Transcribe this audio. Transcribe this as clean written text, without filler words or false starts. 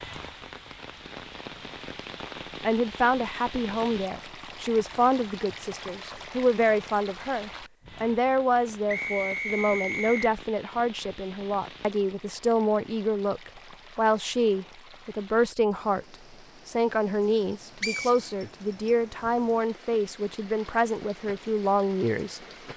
and had found a happy home there. She was fond of the good sisters, who were very fond of her, and there was, therefore, for the moment, no definite hardship in her lot. Maggie, with a still more eager look, while she, with a bursting heart, sank on her knees to be closer to the dear time-worn face which had been present with her through long years.